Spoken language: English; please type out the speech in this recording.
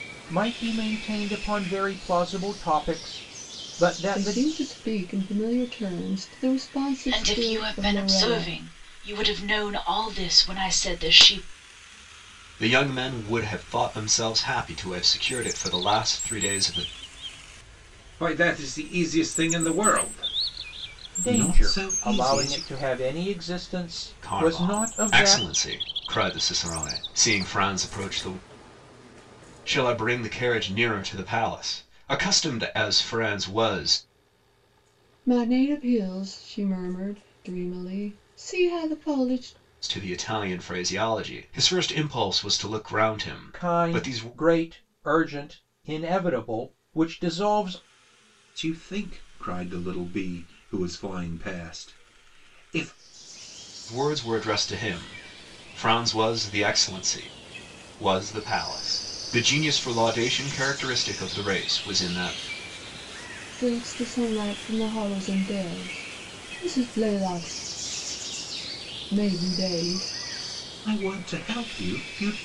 might be maintained upon very plausible topics, but that continue to speak in familiar terms to the responsive and if you have been observing, you would have known all this when I said the sheep. The young men would have thought themselves happy to have secured it for the last 3 days of the... Why, that is the easiest thing in the world. Danger, so allowing it to have any existence, was not of that... Excellency, cried the Cicerone, seeing Franz approach the... Shall I bring the carriage nearer to the palace? Accustomed as Franz was... Magnate of Hills, she murmured, dreamily. See how the foliage... To the Italian phraseology, his first impulse was to look round him. Kind, but these great, urgent, inevitable, which dissolves... "Do you think," cried the little bee, who was flying past, "if..." Words were addressed to him. Franz was the Excellency, was the palace. The genius for laudation characteristic of the race was in that... Filks the sunlight from the hollows and dales. Mrs. Blaylock's maiden days. I want to help you.